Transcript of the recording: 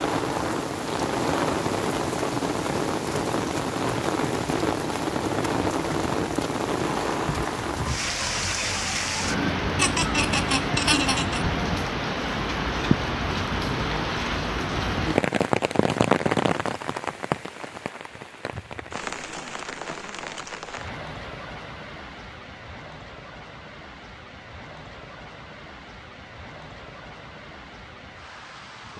(no speech)